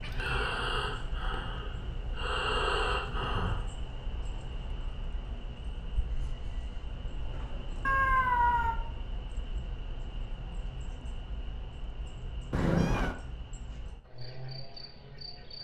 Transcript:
(no speech)